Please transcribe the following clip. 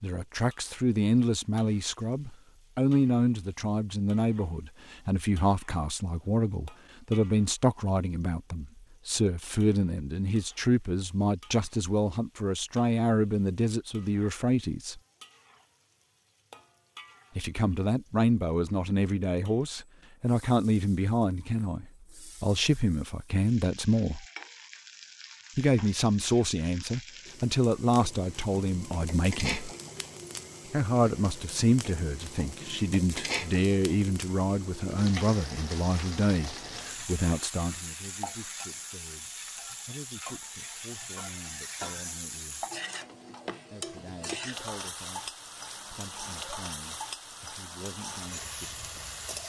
There are tracks through the endless mallee scrub, only known to the tribes in the neighbourhood, and a few half-castes like Warrigal that have been stock riding about them. Sir Ferdinand and his troopers might just as well hunt for a stray Arab in the deserts of the Euphrates. If you come to that, Rainbow is not an everyday horse, and I can't leave him behind, can I? I'll ship him if I can, that's more. He gave me some saucy answer, until at last I told him I'd make him. How hard it must have seemed to her to think she didn't dare even to ride with her own brother in the light of day, without starting at every footstep stirred, at every footstep horse or man that fell on her ear. As today, he told us out, plump and plain, that he wasn't going to fit.